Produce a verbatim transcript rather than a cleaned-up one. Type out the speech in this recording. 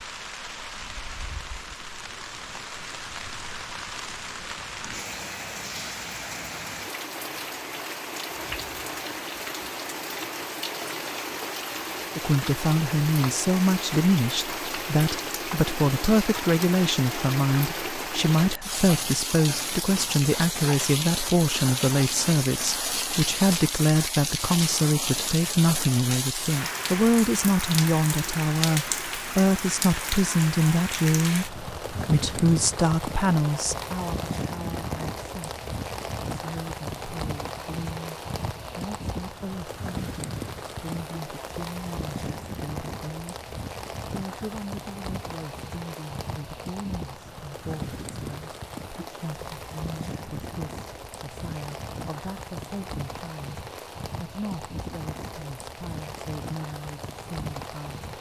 Quinto found her knees so much diminished that, but for the perfect regulation of her mind, she might have felt disposed to question the accuracy of that portion of the late service, which had declared that the commissary could take nothing away with him. The world is not in yonder tower, earth is not prisoned in that room, amid whose dark panels tower by tower and fleck, veiled and cold gleam, not from earth anything, bringing the dim waters and the gold, nor to one with the light worth bringing from the greenness and forth its light, which not but one was this, the sire of that forsaken child, but not as though it to inspire save memories of single heart,